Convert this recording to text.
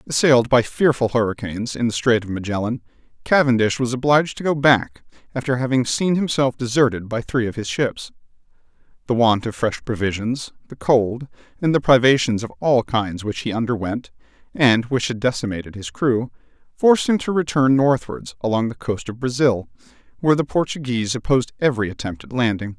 Assailed by fearful hurricanes in the Strait of Magellan, Cavendish was obliged to go back after having seen himself deserted by 3 of his ships. The want of fresh provisions, the cold, and the privations of all kinds which he underwent, and which had decimated his crew, forced him to return northwards along the coast of Brazil, where the Portuguese opposed every attempt at landing.